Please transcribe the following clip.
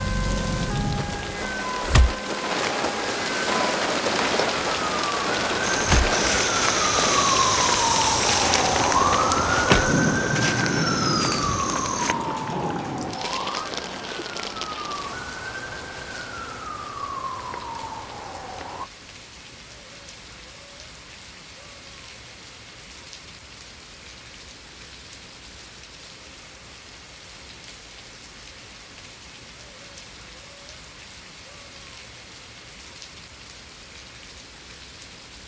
(no speech)